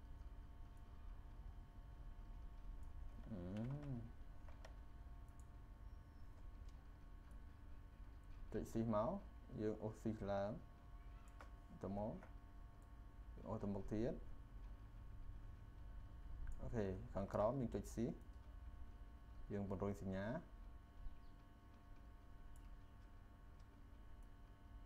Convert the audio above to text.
Chạy xí máu dương oxy làm tầm món ô tầm một thiết ok khẳng khó mình chạy xí dương một rồi xí nhá